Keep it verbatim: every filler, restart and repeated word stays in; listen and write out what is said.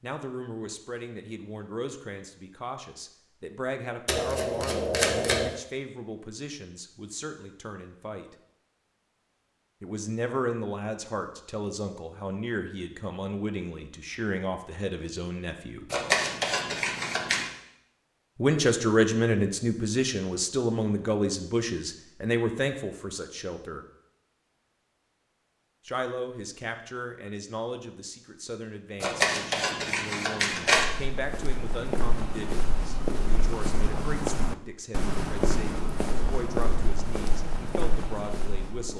Now the rumor was spreading that he had warned Rosecrans to be cautious, that Bragg had a powerful army and to reach favorable positions would certainly turn and fight. It was never in the lad's heart to tell his uncle how near he had come unwittingly to shearing off the head of his own nephew. Winchester Regiment in its new position was still among the gullies and bushes, and they were thankful for such shelter. Shiloh, his capture, and his knowledge of the secret southern advance which came back to him with uncommon vividness. Each horse made a great sweep at Dick's head with a red saber. The boy dropped to his knees and felt the broad blade whistle